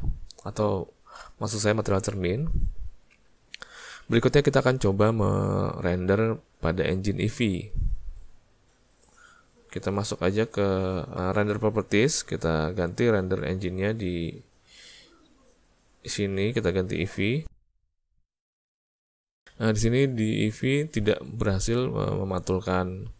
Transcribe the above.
atau maksud saya material cermin. Berikutnya kita akan coba merender pada engine EV. Kita masuk aja ke render properties, kita ganti render engine-nya di sini, kita ganti EV. Nah, di sini di EV tidak berhasil mematulkan